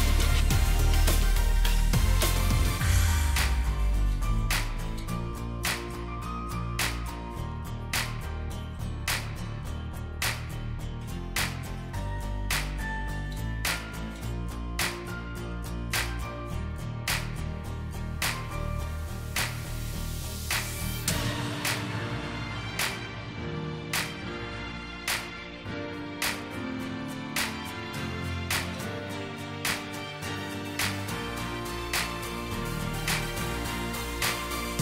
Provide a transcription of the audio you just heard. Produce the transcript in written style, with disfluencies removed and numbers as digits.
(no speech)